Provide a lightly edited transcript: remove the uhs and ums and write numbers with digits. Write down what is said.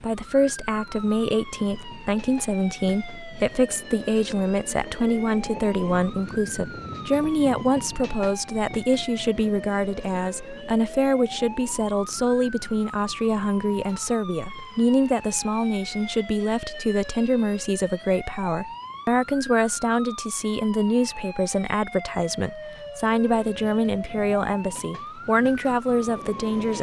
By the first act of May 18, 1917, it fixed the age limits at 21 to 31 inclusive. Germany at once proposed that the issue should be regarded as an affair which should be settled solely between Austria-Hungary and Serbia, meaning that the small nation should be left to the tender mercies of a great power. Americans were astounded to see in the newspapers an advertisement, signed by the German Imperial Embassy, warning travelers of the dangers